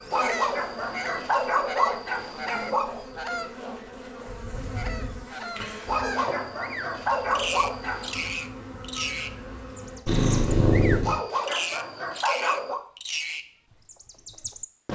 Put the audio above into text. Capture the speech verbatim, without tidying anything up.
(no speech)